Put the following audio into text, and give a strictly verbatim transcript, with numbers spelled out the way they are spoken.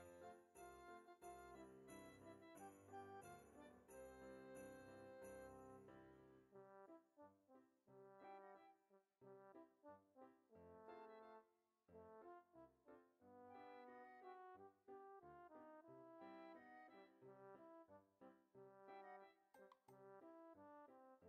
(no speech)